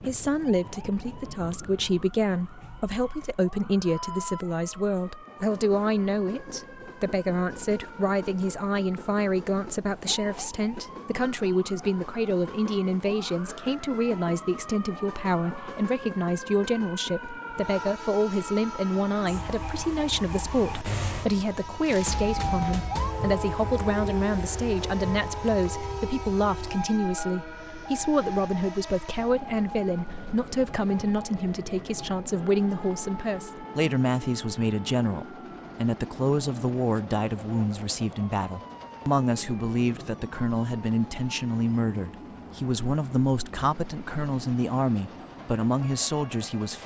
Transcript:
His son lived to complete the task which he began, of helping to open India to the civilized world. "Well do I know it," the beggar answered, writhing his eye in fiery glance about the sheriff's tent. "The country which has been the cradle of Indian invasions came to realize the extent of your power and recognized your generalship." The beggar, for all his limp and one eye, had a pretty notion of the sport, but he had the queerest gait upon him, and as he hobbled round and round the stage under Nat's blows, the people laughed continuously. He swore that Robin Hood was both coward and villain, not to have come into Nottingham to take his chance of winning the horse and purse. Later Matthews was made a general, and at the close of the war died of wounds received in battle. Among us who believed that the colonel had been intentionally murdered. He was one of the most competent colonels in the army, but among his soldiers he was